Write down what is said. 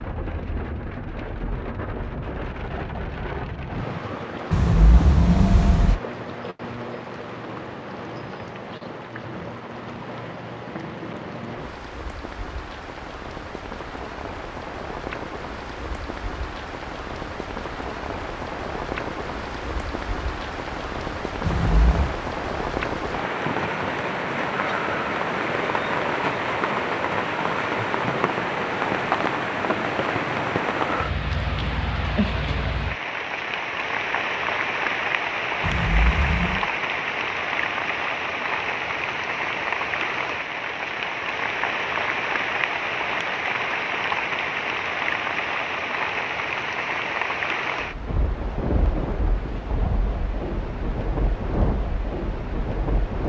(no speech)